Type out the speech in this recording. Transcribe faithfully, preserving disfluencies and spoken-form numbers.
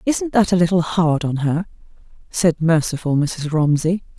"Isn't that a little hard on her?" said merciful Missus Romsey.